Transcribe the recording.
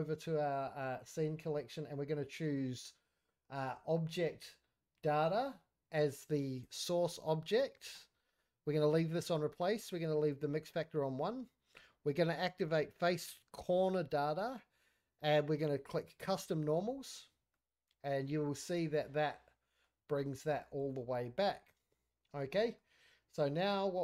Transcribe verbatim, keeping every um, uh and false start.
over to our uh, scene collection, and we're going to choose uh, object data as the source object. We're going to leave this on replace. We're going to leave the mix factor on one. We're going to activate face corner data, and we're going to click custom normals, and you will see that that brings that all the way back. Okay, so now what